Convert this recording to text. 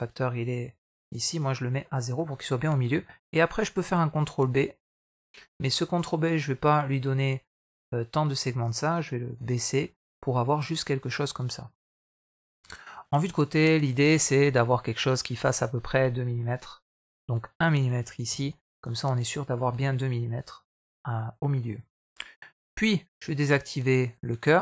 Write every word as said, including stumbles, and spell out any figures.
facteur il est ici, moi je le mets à zéro pour qu'il soit bien au milieu. Et après je peux faire un contrôle B, mais ce contrôle B je ne vais pas lui donner euh, tant de segments de ça, je vais le baisser pour avoir juste quelque chose comme ça. En vue de côté, l'idée c'est d'avoir quelque chose qui fasse à peu près deux millimètres, donc un millimètre ici, comme ça on est sûr d'avoir bien deux millimètres euh, au milieu. Puis je vais désactiver le cœur.